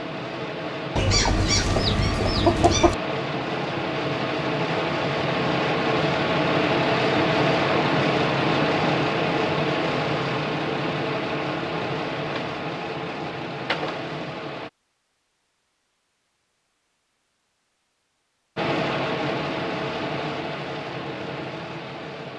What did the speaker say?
(no speech)